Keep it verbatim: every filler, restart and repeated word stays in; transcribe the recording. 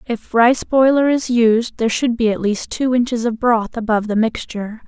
If rice boiler is used, there should be at least two inches of broth above the mixture.